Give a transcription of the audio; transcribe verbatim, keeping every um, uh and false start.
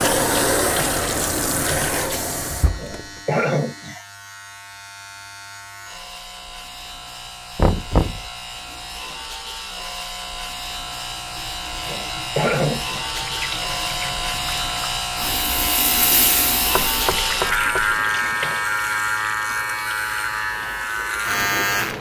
(no speech)